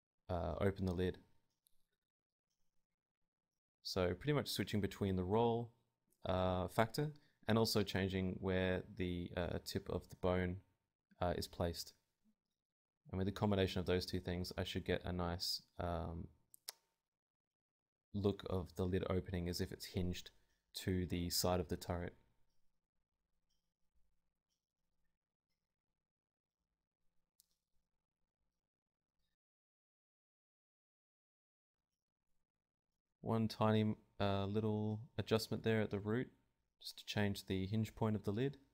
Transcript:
open the lid. So pretty much switching between the roll factor and also changing where the tip of the bone is placed. And with the combination of those two things, I should get a nice look of the lid opening as if it's hinged to the side of the turret. One tiny little adjustment there at the root, just to change the hinge point of the lid.